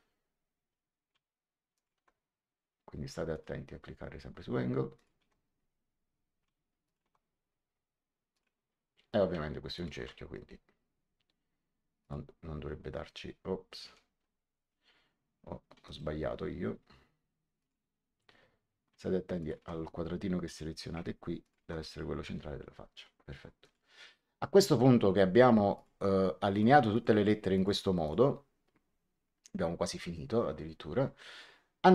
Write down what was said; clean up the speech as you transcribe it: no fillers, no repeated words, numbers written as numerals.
Quindi state attenti a cliccare sempre su Angle. E ovviamente questo è un cerchio, quindi non dovrebbe darci... Ops, ho sbagliato io. State attenti al quadratino che selezionate qui, deve essere quello centrale della faccia. Perfetto. A questo punto che abbiamo allineato tutte le lettere in questo modo, abbiamo quasi finito addirittura,